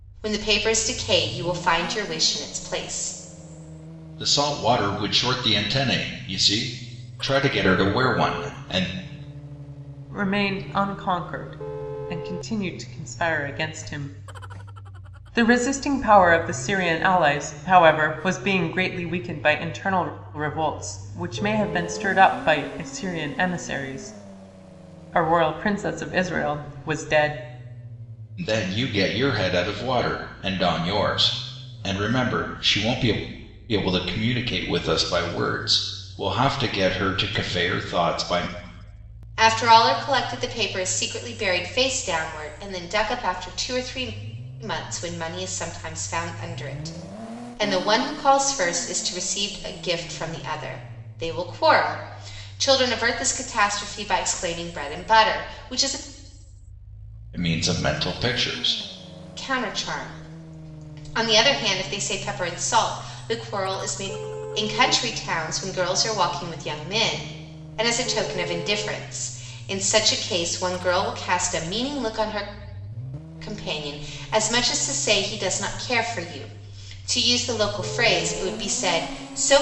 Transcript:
When the papers decay, you will find your wish in its place. The salt water would short the antennae, you see. Try to get her to wear one, and remained unconquered, and continued to conspire against him. The resisting power of the Syrian allies, however, was being greatly weakened by internal revolts, which may have been stirred up by Assyrian emissaries. Our royal princess of Israel was dead. Then you get your head out of water, and don yours. And remember, she won't be able to communicate with us by words. We'll have to get her to convey her thoughts by... After all are collected, the paper is secretly buried face downward, and then dug up after 2 or 3 months when money is sometimes found under it. And the one who calls first is to receive a gift from the other. They will quarrel. Children avert this catastrophe by exclaiming bread and butter, which is a means of mental pictures. Counter charm. On the other hand, if they say pepper and salt, the quarrel is made in country towns when girls are walking with young men, and as a token of indifference. In such a case, one girl will cast a meaning look on her companion, as much as to say he does not care for you. To use the local phrase, it would be said, so